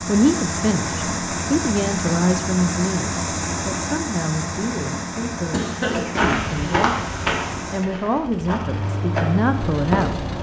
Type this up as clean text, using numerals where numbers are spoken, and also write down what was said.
When he had finished, he began to rise from his knees, but somehow his beard seemed to shut and walk, and with all his efforts he could not pull it out.